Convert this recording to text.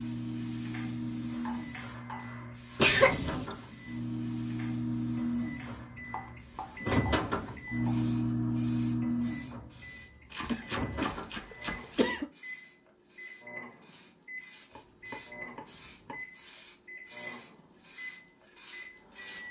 (no speech)